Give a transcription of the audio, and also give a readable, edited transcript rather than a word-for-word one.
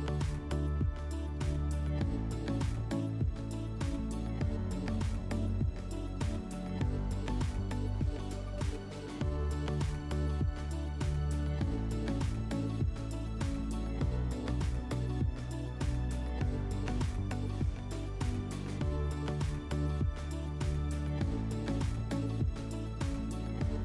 (no speech)